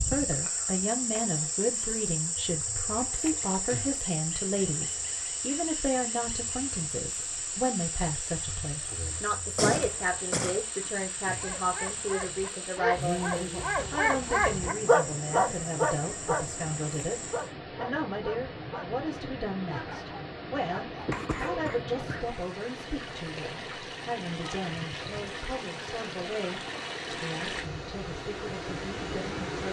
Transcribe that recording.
Further, a young man of good breeding should promptly offer his hand to ladies, even if they are not acquaintances, when they pass such a place. Not the slightest, Captain Kidd, returned Captain Hawkins, who was a recent arrival. I don't think any reasonable man could have a doubt that the scoundrel did it. And now, my dear, what is to be done next? Well, thought I would just step over and speak to you. Having begun in a puzzled sort of a way to ask him to tell the secret of the deed of getting his